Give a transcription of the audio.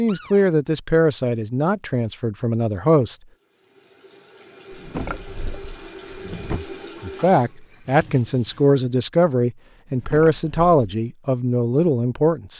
it seems clear that this parasite is not transferred from another host. In fact, Atkinson scores a discovery in parasitology of no little importance.